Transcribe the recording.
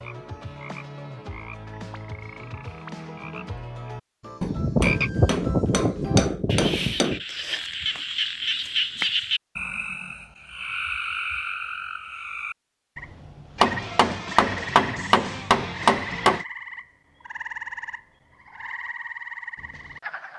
(no speech)